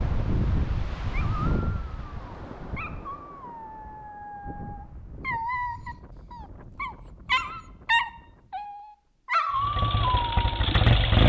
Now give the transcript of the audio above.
(no speech)